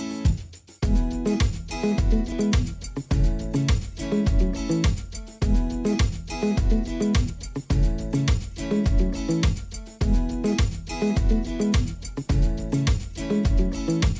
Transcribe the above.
(no speech)